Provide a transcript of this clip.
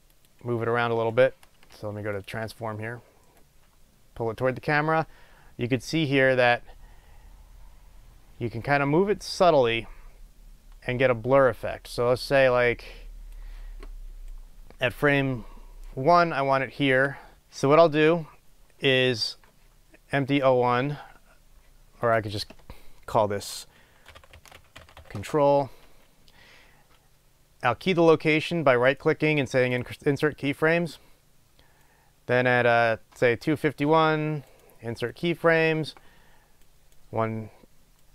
move it around a little bit. So let me go to transform here, pull it toward the camera. You can see here that you can kind of move it subtly and get a blur effect. So let's say like at frame 1, I want it here. So what I'll do is empty O1, or I could just call this control. I'll key the location by right-clicking and saying insert keyframes. Then at say 251, insert keyframes.